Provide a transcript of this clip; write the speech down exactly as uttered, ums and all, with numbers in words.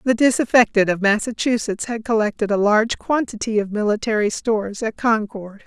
The disaffected of Massachusetts had collected a large quantity of military stores at Concord.